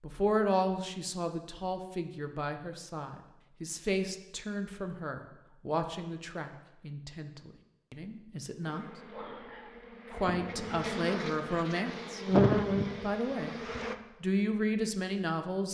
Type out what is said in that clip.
Before it all, she saw the tall figure by her side, his face turned from her, watching the track intently. Is it not? Quite a flavor of romance. By the way, do you read as many novels